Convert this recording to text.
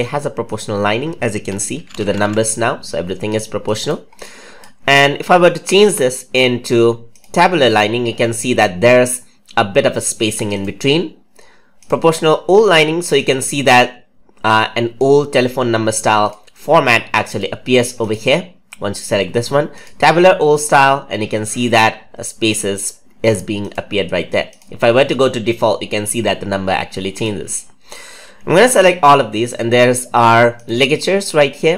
It has a proportional lining, as you can see, to the numbers now, so everything is proportional. And if I were to change this into tabular lining, you can see that there's a bit of a spacing in between. Proportional old lining, so you can see that an old telephone number style format actually appears over here once you select this one. Tabular old style, and you can see that spaces is being appeared right there. If I were to go to default, you can see that the number actually changes. I'm going to select all of these, and there's our ligatures right here.